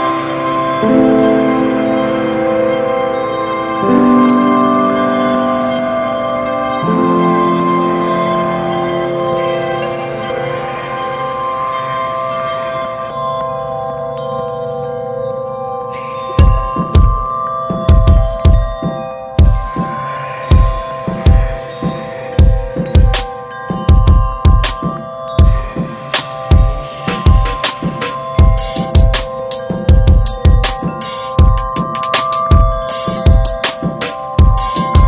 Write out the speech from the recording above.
(no speech)